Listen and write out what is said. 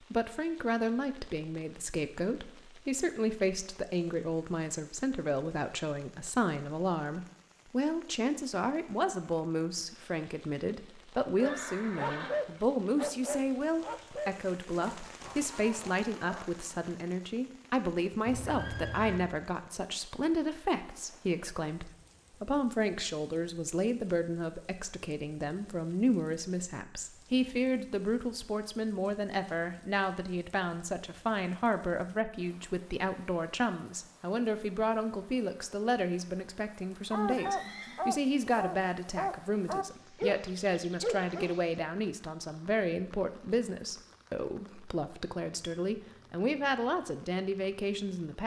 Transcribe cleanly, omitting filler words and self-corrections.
But Frank rather liked being made the scapegoat. He certainly faced the angry old miser of Centerville without showing a sign of alarm. "Well, chances are it was a bull moose," Frank admitted. "But we'll soon know." "A bull moose, you say, Will?" echoed Bluff, his face lighting up with sudden energy. "I believe myself that I never got such splendid effects," he exclaimed. Upon Frank's shoulders was laid the burden of extricating them from numerous mishaps. He feared the brutal sportsman more than ever, now that he had found such a fine harbor of refuge with the outdoor chums. "I wonder if he brought Uncle Felix the letter he's been expecting for some days. You see, he's got a bad attack of rheumatism, yet he says he must try to get away down east on some very important business." "Oh," Bluff declared sturdily, "and we've had lots of dandy vacations in the past.